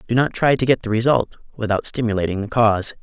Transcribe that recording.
Do not try to get the result without stimulating the cause.